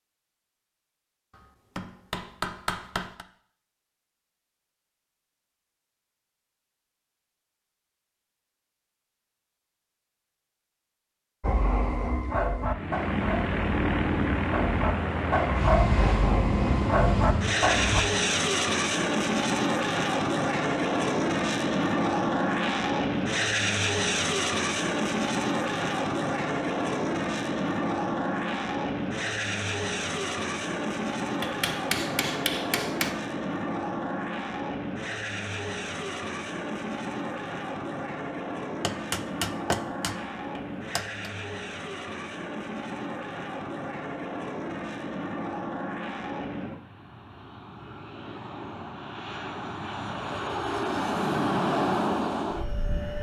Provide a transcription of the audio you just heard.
(no speech)